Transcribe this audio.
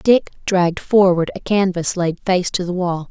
Dick dragged forward a canvas laid face to the wall.